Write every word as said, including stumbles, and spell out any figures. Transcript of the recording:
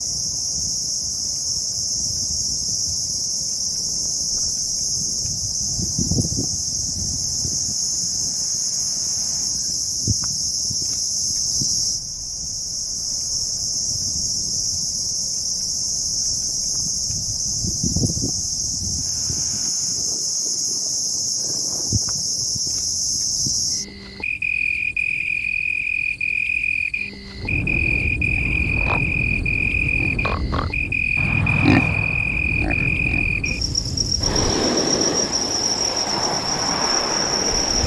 (no speech)